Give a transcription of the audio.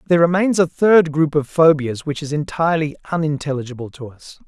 There remains a third group of phobias which is entirely unintelligible to us.